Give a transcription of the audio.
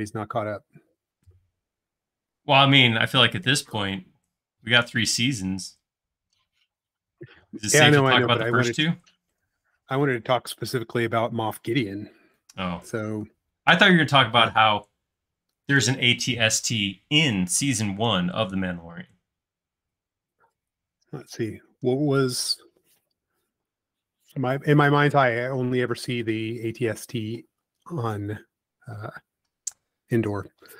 He's not caught up. Well, I mean, I feel like at this point, we got 3 seasons. Is it safe to talk about the first 2? I wanted to talk specifically about Moff Gideon. Oh. So I thought you were going to talk about how there's an ATST in season 1 of The Mandalorian. Let's see. What was in my mind's eye, I only ever see the ATST on Endor.